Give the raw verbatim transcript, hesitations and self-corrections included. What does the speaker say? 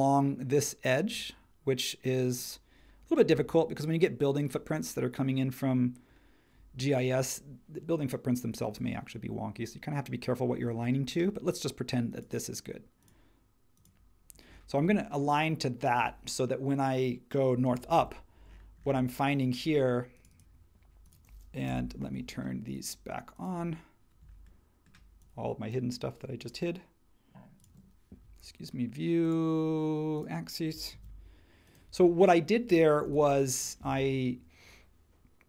along this edge, which is a little bit difficult because when you get building footprints that are coming in from G I S, the building footprints themselves may actually be wonky, so you kind of have to be careful what you're aligning to, but let's just pretend that this is good. So I'm going to align to that so that when I go north up, what I'm finding here, and let me turn these back on, all of my hidden stuff that I just hid. Excuse me, view axes. So what I did there was I